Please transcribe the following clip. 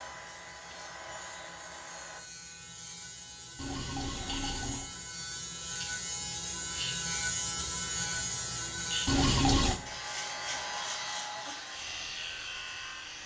(no speech)